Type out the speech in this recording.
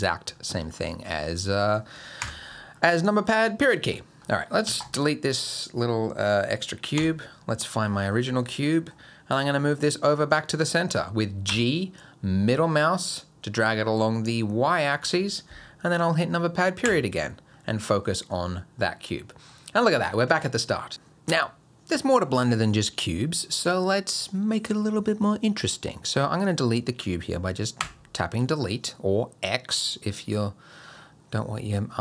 exact same thing as number pad period key. All right, let's delete this little extra cube. Let's find my original cube, and I'm going to move this over back to the center with G, middle mouse, to drag it along the y-axis, and then I'll hit number pad period again and focus on that cube. And look at that, we're back at the start. Now, there's more to Blender than just cubes, so let's make it a little bit more interesting. So I'm going to delete the cube here by just tapping delete, or X if you don't want your